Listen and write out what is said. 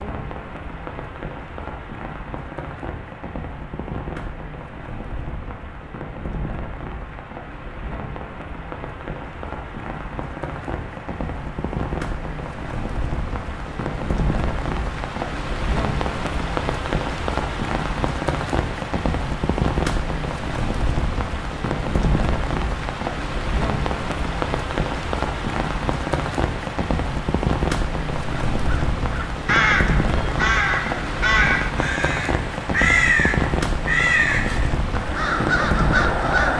(no speech)